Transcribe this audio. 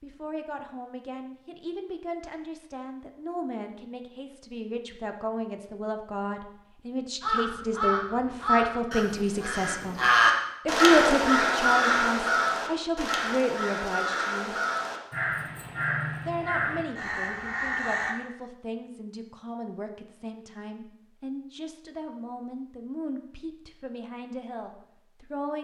Before he got home again, he had even begun to understand that no man can make haste to be rich without going against the will of God, in which case it is the one frightful thing to be successful. If you will take me to Charlie House, I shall be greatly obliged to you. There are not many people who can think about beautiful things and do common work at the same time. And just at that moment, the moon peeped from behind a hill, throwing